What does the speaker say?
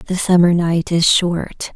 The summer night is short.